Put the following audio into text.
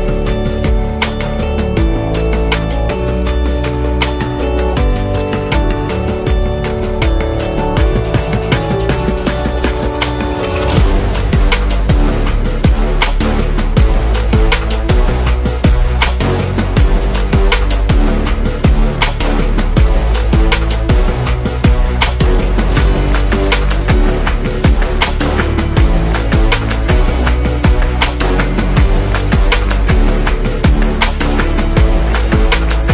(no speech)